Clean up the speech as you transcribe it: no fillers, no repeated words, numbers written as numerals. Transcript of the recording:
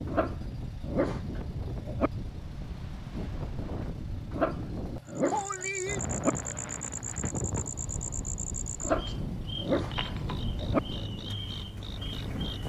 (no speech)